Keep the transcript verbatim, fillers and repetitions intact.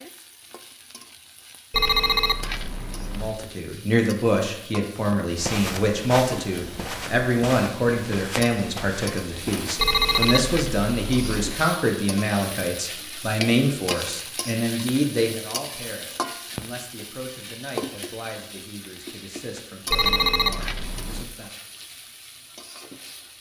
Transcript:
Multitude. Near the bush he had formerly seen, which multitude, every one according to their families, partook of the feast. When this was done, the Hebrews conquered the Amalekites by main force, and indeed they had all perished, unless the approach of the night obliged the Hebrews to desist from killing them more.